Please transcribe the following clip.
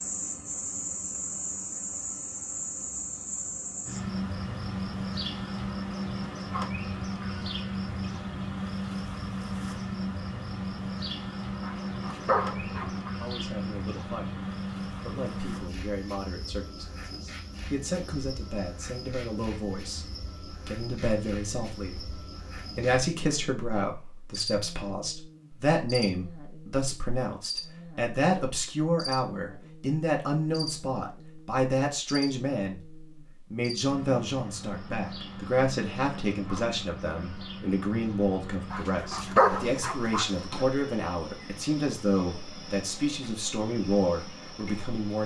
Always having a little fun, but like people in very moderate circumstances. He had sent Cosette to bed, saying to her in a low voice, getting to bed very softly, and as he kissed her brow, the steps paused. That name, thus pronounced, at that obscure hour, in that unknown spot, by that strange man, made Jean Valjean start back. The grass had half taken possession of them, and a green mold covered the rest. At the expiration of a quarter of an hour, it seemed as though that species of stormy roar were becoming more